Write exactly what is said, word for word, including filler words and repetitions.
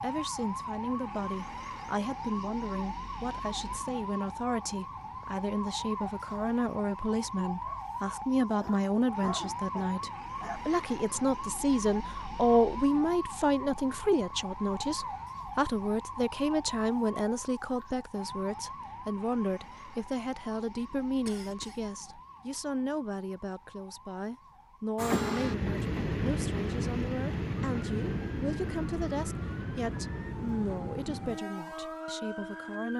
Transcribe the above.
Ever since finding the body, I had been wondering what I should say when authority, either in the shape of a coroner or a policeman, asked me about my own adventures that night. Lucky it's not the season, or we might find nothing free at short notice. Afterward, there came a time when Annesley called back those words and wondered if they had held a deeper meaning than she guessed. You saw nobody about close by, nor in the neighborhood, no strangers on the road. And you? Will you come to the desk? Yet, no, it is better not. The shape of a coroner